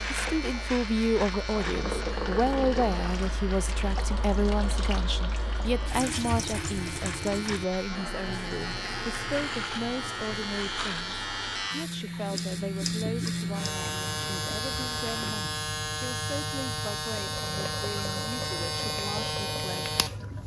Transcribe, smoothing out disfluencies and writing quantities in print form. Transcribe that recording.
He stood in full view of the audience, well aware that he was attracting everyone's attention, yet as much at ease as though he were in his own room. He spoke of most ordinary things, yet she felt that they were closer to one another than she had ever been to any man. She was so pleased by praise from this brilliant beauty that she blushed with pleasure.